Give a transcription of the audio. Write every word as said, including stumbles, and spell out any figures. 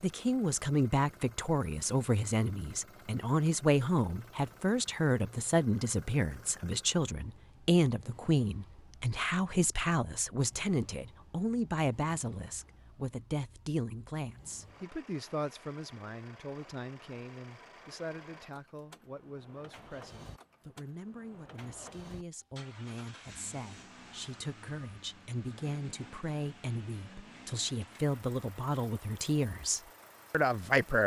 The king was coming back victorious over his enemies, and on his way home had first heard of the sudden disappearance of his children and of the queen, and how his palace was tenanted only by a basilisk with a death-dealing glance. He put these thoughts from his mind until the time came and decided to tackle what was most pressing. But remembering what the mysterious old man had said, she took courage and began to pray and weep till she had filled the little bottle with her tears. A viper